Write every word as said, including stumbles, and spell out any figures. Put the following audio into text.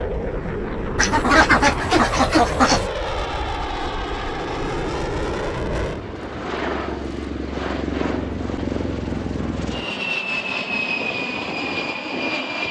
(no speech)